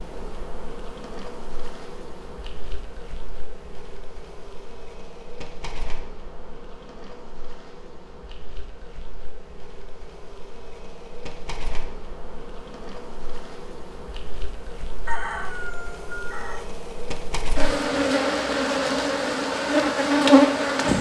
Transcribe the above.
(no speech)